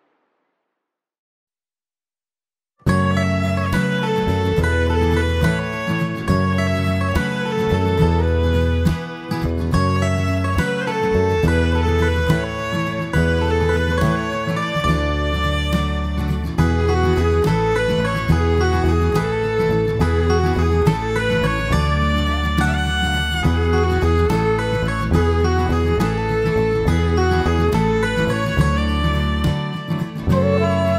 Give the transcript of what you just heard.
(no speech)